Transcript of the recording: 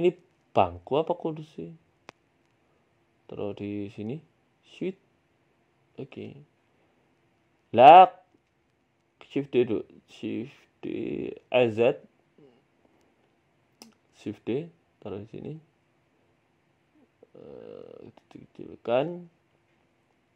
Ini bangku apa kursi? Taruh di sini. Shift. Oke. Lock. Shift D dulu. Shift D. AZ. Shift D. Taruh di sini. Kecilkan.